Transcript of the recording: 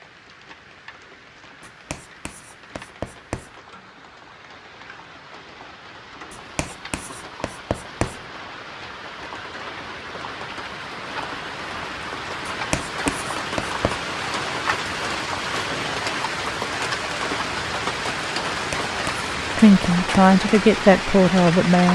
Trying to forget that porthole, but man.